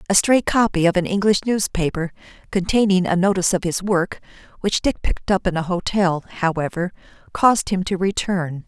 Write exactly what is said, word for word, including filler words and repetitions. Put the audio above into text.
a stray copy of an English newspaper containing a notice of his work, which Dick picked up in a hotel, however, caused him to return.